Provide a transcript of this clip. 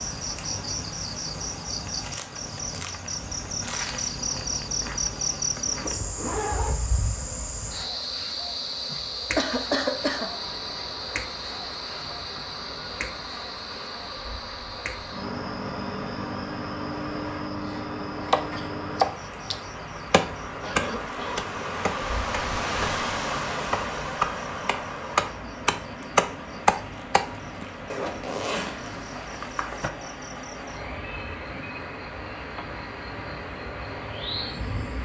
(no speech)